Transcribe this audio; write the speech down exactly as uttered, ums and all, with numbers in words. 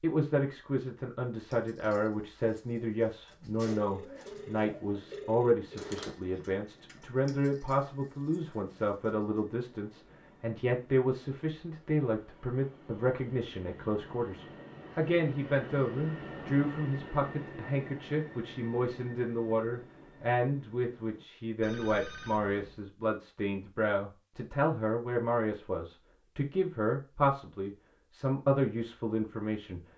It was that exquisite and undecided hour which says neither yes nor no. Night was already sufficiently advanced to render it possible to lose oneself at a little distance, and yet there was sufficient daylight to permit of recognition at close quarters. Again he bent over, drew from his pocket a handkerchief which he moistened in the water, and with which he then wiped Marius' blood-stained brow, to tell her where Marius was, to give her, possibly, some other useful information.